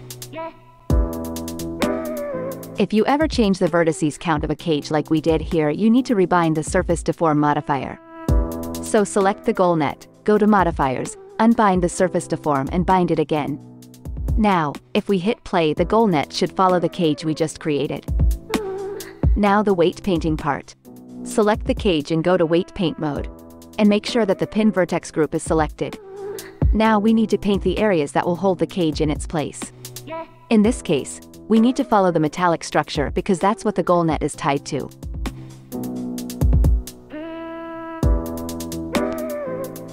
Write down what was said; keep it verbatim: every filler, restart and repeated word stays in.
If you ever change the vertices count of a cage like we did here, you need to rebind the surface deform modifier. So select the goal net, go to modifiers, unbind the surface deform and bind it again. Now, if we hit play, the goal net should follow the cage we just created. Now the weight painting part. Select the cage and go to weight paint mode. And make sure that the pin vertex group is selected. Now we need to paint the areas that will hold the cage in its place. In this case, we need to follow the metallic structure because that's what the goal net is tied to.